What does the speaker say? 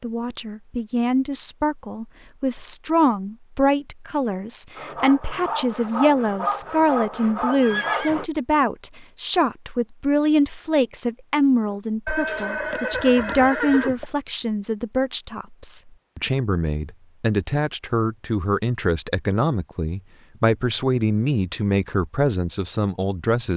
The water began to sparkle with strong, bright colours, and patches of yellow, scarlet, and blue floated about, shot with brilliant flakes of emerald and purple, which gave darkened reflections of the birch tops. Chambermaid, and attached her to her interest economically by persuading me to make her presents of some old dresses